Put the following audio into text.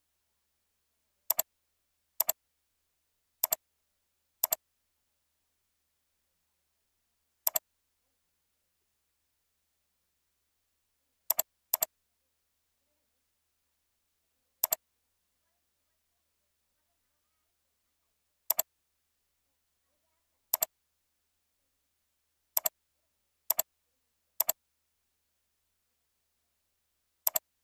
(no speech)